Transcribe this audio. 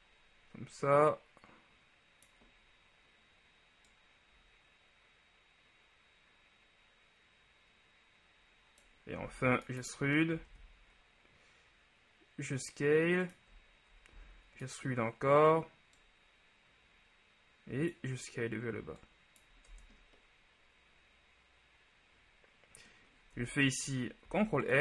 Comme ça. Et enfin, j'extrude. Je scale. J'extrude encore. Et je scale vers le bas. Je fais ici CTRL